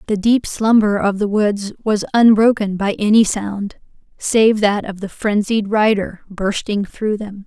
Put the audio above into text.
The deep slumber of the woods was unbroken by any sound, save that of the frenzied rider bursting through them.